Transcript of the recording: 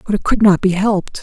but it could not be helped.